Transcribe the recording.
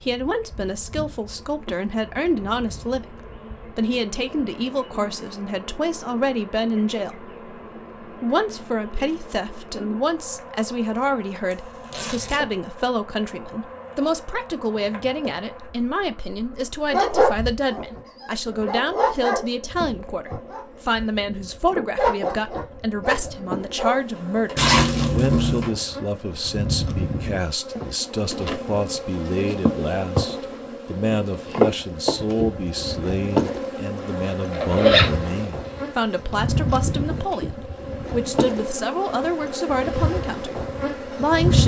He had once been a skillful sculptor and had earned an honest living, but he had taken to evil courses and had twice already been in jail. Once for a petty theft, and once, as we had already heard, for stabbing a fellow countryman. The most practical way of getting at it, in my opinion, is to identify the dead man. I shall go down the hill to the Italian quarter, find the man whose photograph we have got, and arrest him on the charge of murder. When shall this slough of sense be cast, this dust of thoughts be laid at last, the man of flesh and soul be slain, and the man of bone remain? Found a plaster bust of Napoleon, which stood with several other works of art upon the counter, lying